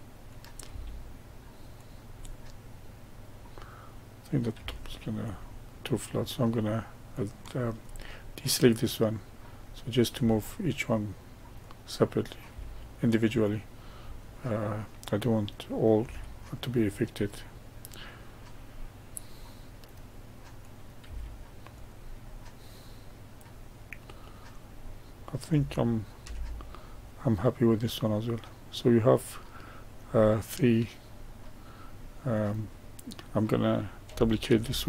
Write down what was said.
I think that's gonna two floats, so I'm gonna deselect this one, so just to move each one separately, individually. I don't want all to be affected. I think I'm happy with this one as well. So you have 3. I'm gonna duplicate this one.